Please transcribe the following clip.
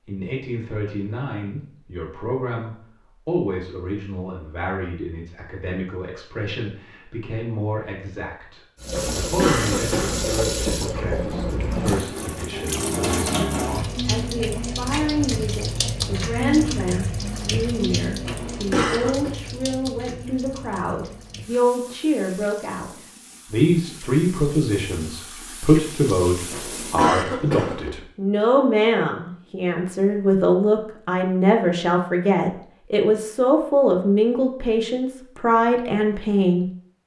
In 1839, your program, always original and varied in its academical expression, became more exact. The following first edition. As the expiring music, the grand tramp drew near, the old shrill went through the crowd, the old cheer broke out. These three propositions, put to vote, are adopted. No, ma'am, he answered with a look I never shall forget. It was so full of mingled patience, pride, and pain.